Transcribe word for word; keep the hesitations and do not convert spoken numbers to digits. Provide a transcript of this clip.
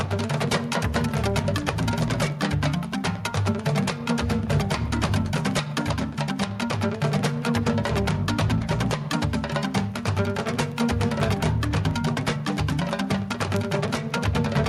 (no speech)